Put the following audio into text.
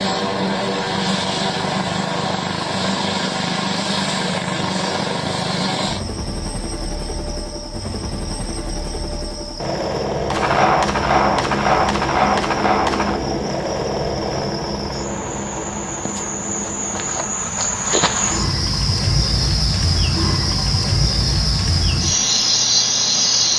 (no speech)